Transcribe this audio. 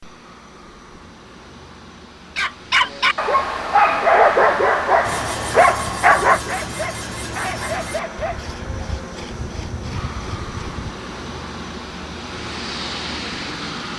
(no speech)